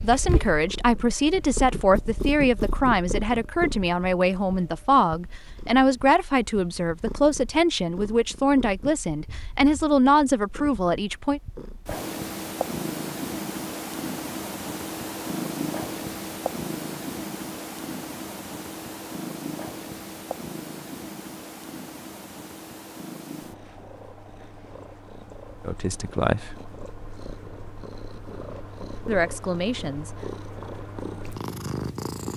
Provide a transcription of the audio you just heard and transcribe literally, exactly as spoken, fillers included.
Thus encouraged, I proceeded to set forth the theory of the crime as it had occurred to me on my way home in the fog, and I was gratified to observe the close attention with which Thorndyke listened, and his little nods of approval at each point. Autistic life. Their exclamations.